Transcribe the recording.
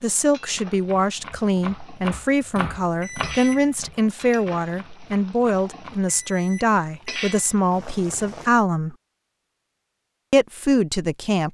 The silk should be washed clean and free from color, then rinsed in fair water and boiled in the strained dye with a small piece of alum. Get food to the camp